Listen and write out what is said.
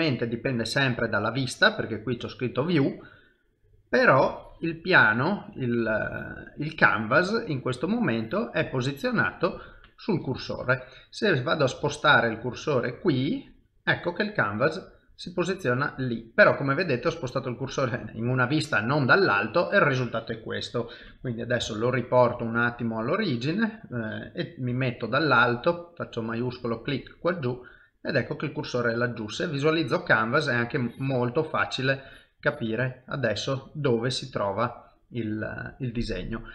dipende sempre dalla vista, perché qui c'ho scritto view, però il piano, il canvas in questo momento è posizionato sul cursore. Se vado a spostare il cursore qui, ecco che il canvas si posiziona lì, però come vedete ho spostato il cursore in una vista non dall'alto e il risultato è questo. Quindi adesso lo riporto un attimo all'origine e mi metto dall'alto, faccio maiuscolo clic qua giù ed ecco che il cursore è laggiù. Se visualizzo canvas è anche molto facile capire adesso dove si trova il disegno.